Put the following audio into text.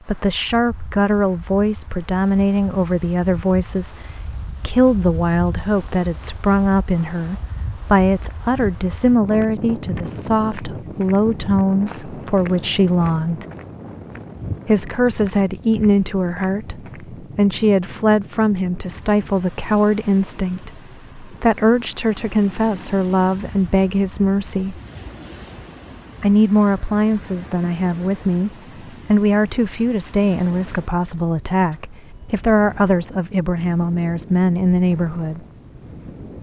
but the sharp guttural voice predominating over the other voices killed the wild hope that had sprung up in her by its utter dissimilarity to the soft, low tones for which she longed. His curses had eaten into her heart, and she had fled from him to stifle the coward instinct that urged her to confess her love and beg his mercy. "I need more appliances than I have with me, and we are too few to stay and risk a possible attack if there are others of Ibraheim Omair's men in the neighborhood.